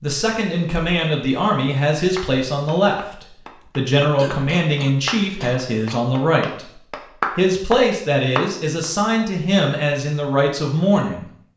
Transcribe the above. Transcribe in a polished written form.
The second in command of the army has his place on the left. The general commanding in chief has his on the right. His place, that is assigned to him as in the rites of mourning.